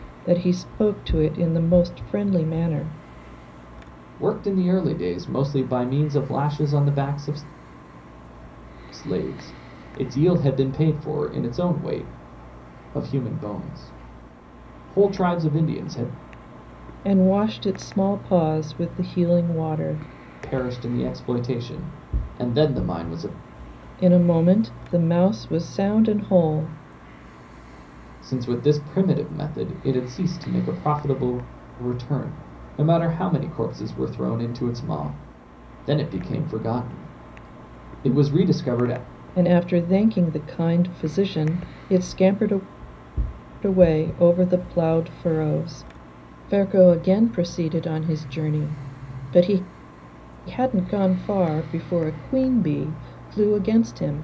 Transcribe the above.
that he spoke to it in the most friendly manner. Worked in the early days mostly by means of lashes on the backs of slaves, its yield had been paid for in its own weight of human bones. Whole tribes of Indians had and washed its small paws with the healing water, perished in the exploitation, and then the mine was in a moment the mouse was sound and whole, since with this primitive method it had ceased to make a profitable return, no matter how many corpses were thrown into its maw. Then it became forgotten. It was rediscovered, and after thanking the kind physician, it scampered away over the plowed furrows. Ferko again proceeded on his journey, but he hadn't gone far before a queen bee flew against him.